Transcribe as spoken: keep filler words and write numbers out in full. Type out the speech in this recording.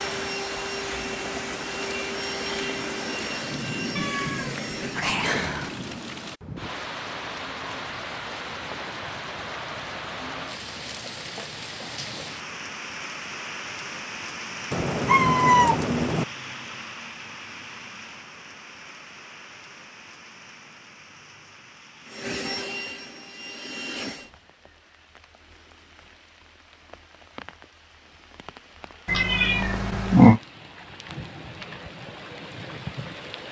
Mm.